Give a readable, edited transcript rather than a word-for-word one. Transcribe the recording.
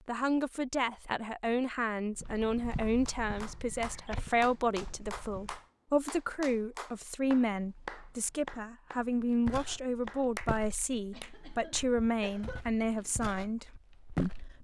The hunger for death at her own hands and on her own terms possessed her frail body to the full. Of the crew of 3 men, the skipper, having been washed overboard by a sea, but 2 remain, and they have signed,